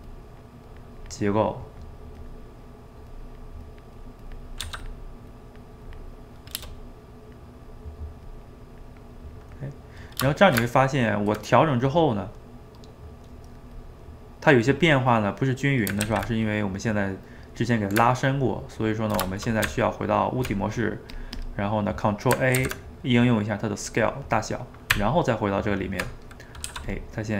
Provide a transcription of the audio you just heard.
结果然后这样你会发现，我调整之后呢，它有一些变化呢，不是均匀的，是吧？是因为我们现在之前给拉伸过，所以说呢，我们现在需要回到物体模式，然后呢 Ctrl A 应用一下它的 Scale 大小，然后再回到这个里面。它现